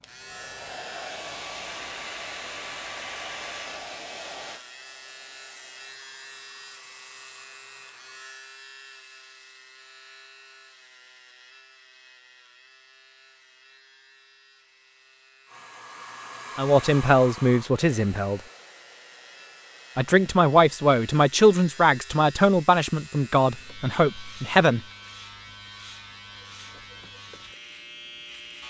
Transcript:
And what impels moves what is impelled. I drink to my wife's woe, to my children's rags, to my eternal banishment from God and hope and heaven.